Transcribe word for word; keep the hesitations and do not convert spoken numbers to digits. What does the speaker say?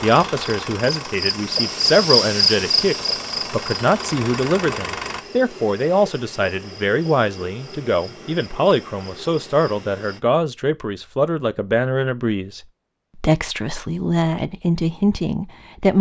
The officers who hesitated received several energetic kicks, but could not see who delivered them. Therefore they also decided, very wisely, to go. Even Polychrome was so startled that her gauze draperies fluttered like a banner in a breeze. Dexterously led into hinting that